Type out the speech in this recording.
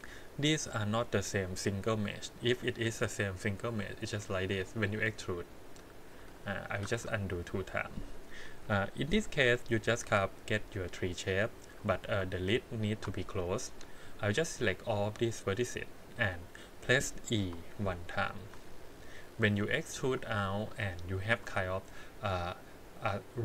These are not the same single mesh. If it is the same single mesh, it's just like this when you extrude. I will just undo 2 times. In this case, you just get your tree shape, but the lid need to be closed. I'll just select all of these vertices and press E 1 time. When you extrude out and you have kind of